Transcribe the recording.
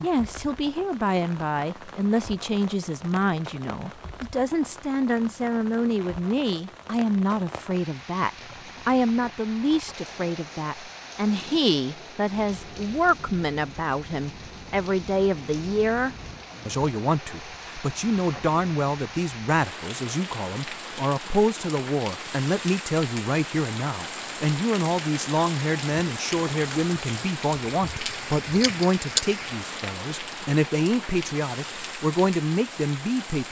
Yes, he'll be here by and by, unless he changes his mind, you know. He doesn't stand on ceremony with me. I am not afraid of that. I am not the least afraid of that. And he that has workmen about him every day of the year. That's all you want to. But you know darn well that these radicals, as you call them, are opposed to the war. And let me tell you right here and now, and you and all these long-haired men and short-haired women can beef all you want to, but we're going to take these fellows, and if they ain't patriotic, we're going to make them be patriotic.